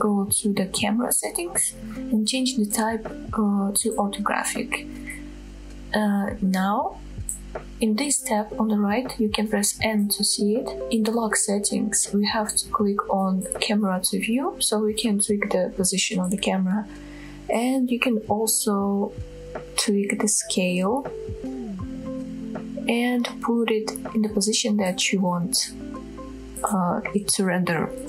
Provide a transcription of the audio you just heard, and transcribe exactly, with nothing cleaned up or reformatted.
go to the camera settings and change the type uh, to orthographic. Uh, now, in this tab on the right, you can press N to see it. In the lock settings, we have to click on camera to view, so we can tweak the position of the camera. And you can also tweak the scale and put it in the position that you want uh, it to render